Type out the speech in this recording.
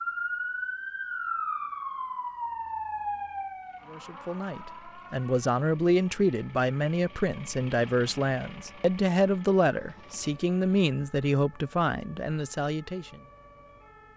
Worshipful knight, and was honorably entreated by many a prince in diverse lands, head to head of the letter, seeking the means that he hoped to find, and the salutation.